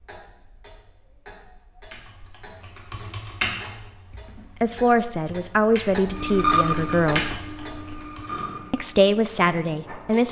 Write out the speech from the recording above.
as Flora said, was always ready to tease the younger girls. Next day was Saturday, and Miss